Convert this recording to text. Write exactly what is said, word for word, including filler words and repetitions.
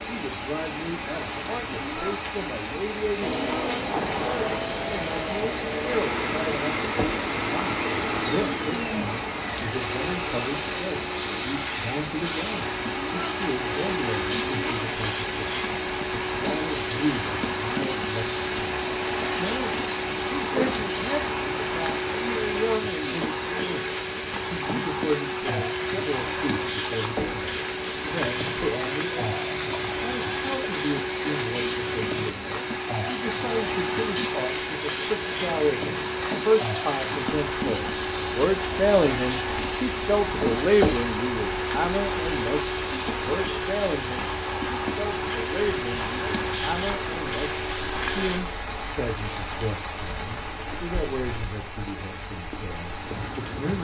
He would drive me out of parking place for my radiating and my most ill. It's a very covered spread. Reach down to the ground. The steel formulated into the consciousness. All is blue like a mild Mexican. No, these places have really young and inexperienced. He reported back several feet before he came. Then, for all the eye, how to do extreme weight association, he decided to finish off with a quick salad. First time against her. Words failing him, he felt the laboring we would hammer and mush. Words failing him, he felt the laboring we would hammer and mush. Seeing presence of death. See that wages are pretty much in the